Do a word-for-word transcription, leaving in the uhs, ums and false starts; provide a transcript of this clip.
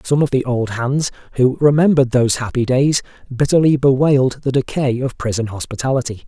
Some of the old hands, who remembered those happy days, bitterly bewailed the decay of prison hospitality.